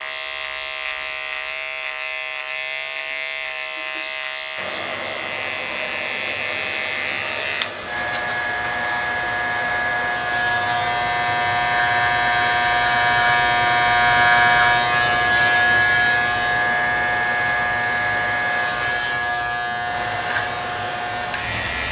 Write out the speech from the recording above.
(no speech)